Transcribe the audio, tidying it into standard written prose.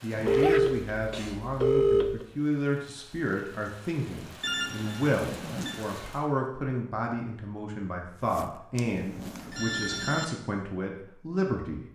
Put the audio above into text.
The ideas we have belonging and peculiar to spirit are thinking and will, or a power of putting body into motion by thought, and, which is consequent to it, liberty.